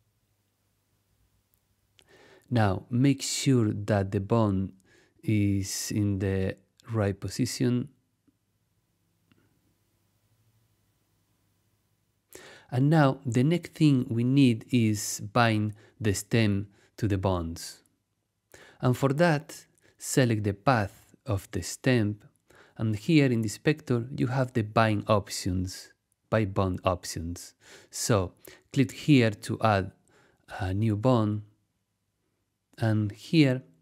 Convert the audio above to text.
Now make sure that the bone is in the right position. And now the next thing we need is bind the stem to the bones. And for that, select the path of the stem, and here in the inspector you have the bind options, bind bond options. So click here to add a new bond, and here